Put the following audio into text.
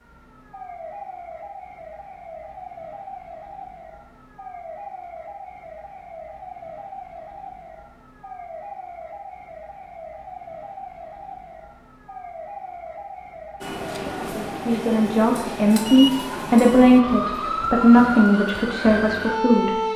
He's in a jug, empty, and a blanket, but nothing which could serve us for food.